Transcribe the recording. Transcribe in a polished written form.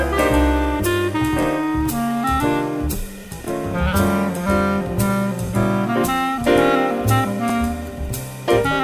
(no speech)